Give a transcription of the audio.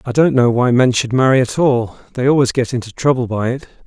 I don't know why men should marry at all. They always get into trouble by it.